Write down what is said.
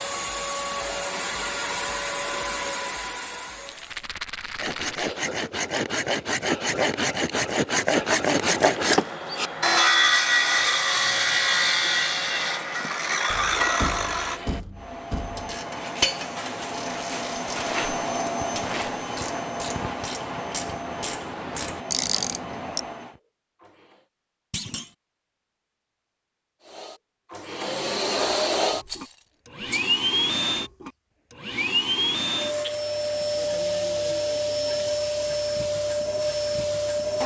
(no speech)